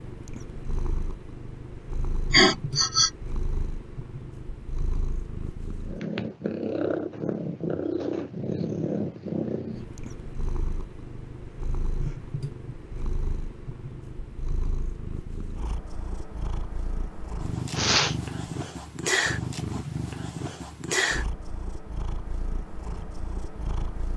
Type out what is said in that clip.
(no speech)